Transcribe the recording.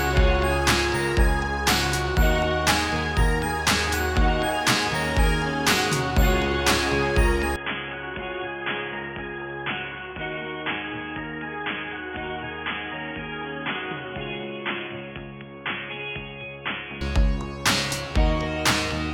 (no speech)